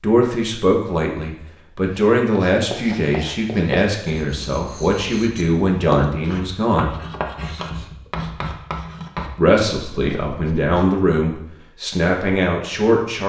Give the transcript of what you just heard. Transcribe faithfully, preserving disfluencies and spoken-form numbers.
Dorothy spoke lightly, but during the last few days she'd been asking herself what she would do when John Dean was gone. Restlessly up and down the room, snapping out short, sharp